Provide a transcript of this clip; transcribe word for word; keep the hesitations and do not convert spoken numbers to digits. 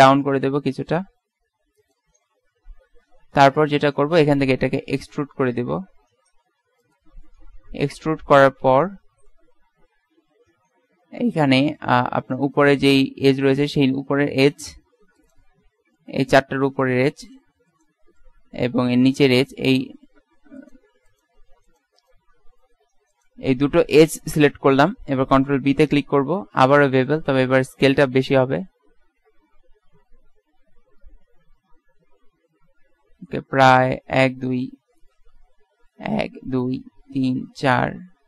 Down করে দেব কিছুটা। তারপর যেটা করব এখান থেকে এটাকে এক্সট্রুড করে দেব। এক্সট্রুড করার পর এইখানে আপনার উপরে যেই এজ রয়েছে সেই উপরের এজ, এই চারটার উপরের এজ এবং এর নিচের এজ, এই এই দুটো এজ সিলেক্ট করলাম। এবার কন্ট্রোল বি তে ক্লিক করব, আবারও বেভেল, তবে এবার স্কেলটা বেশি হবে। ওকে, প্রায় এক দুই এক দুই তিন চার